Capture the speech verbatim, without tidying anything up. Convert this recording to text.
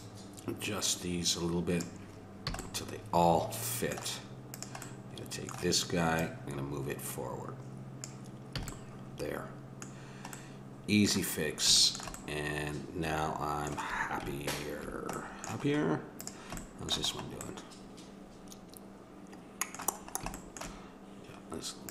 adjust these a little bit until they all fit. I'm going to take this guy, I'm going to move it forward. There. Easy fix. And now I'm happier. Happier? How's this one doing? Yeah, let's